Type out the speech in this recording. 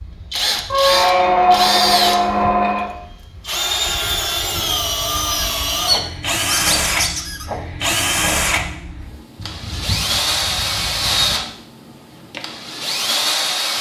(no speech)